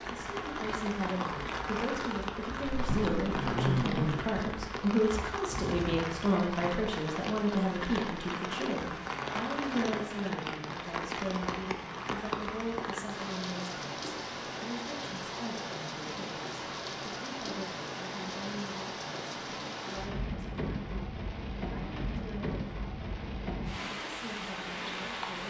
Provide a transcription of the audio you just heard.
Instead of racing head-on, he goes for the particular zeal and passion for Orange cars, and who is constantly being stormed by pushers that want to have a peep into the future. All we know as the argument that is floating through the camp is that the boy has suffered in both sides. It is virtually splendid when it continues. The three fighters win and can join the other cars. However, it's a flat draw. Neither materializes in the fight. This scene has been edited for